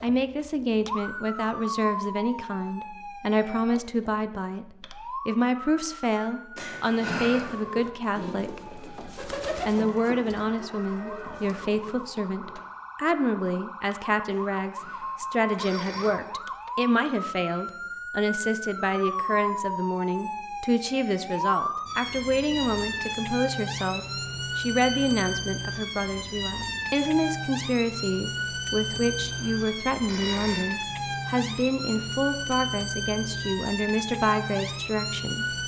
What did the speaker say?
I make this engagement without reserves of any kind, and I promise to abide by it. If my proofs fail, on the faith of a good Catholic and the word of an honest woman, your faithful servant. Admirably as Captain Ragg's stratagem had worked, it might have failed, unassisted by the occurrence of the morning, to achieve this result. After waiting a moment to compose herself, she read the announcement of her brother's relapse. Infamous conspiracy with which you were threatened in London has been in full progress against you under Mr. Bygrave's direction.